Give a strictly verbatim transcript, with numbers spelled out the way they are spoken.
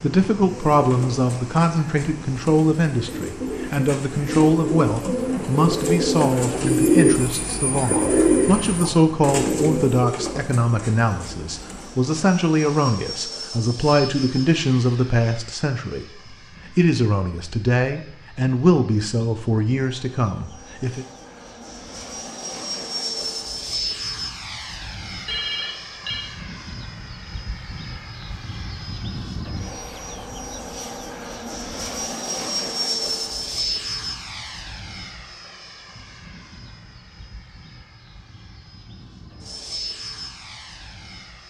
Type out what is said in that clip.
The difficult problems of the concentrated control of industry and of the control of wealth must be solved in the interests of all. Much of the so-called orthodox economic analysis was essentially erroneous as applied to the conditions of the past century. It is erroneous today and will be so for years to come if it